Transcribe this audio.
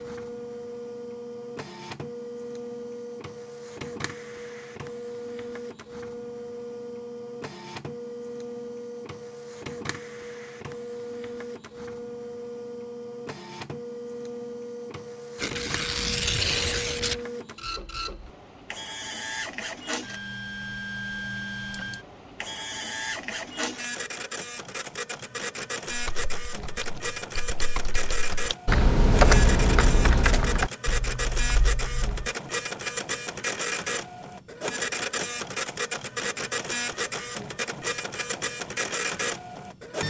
(no speech)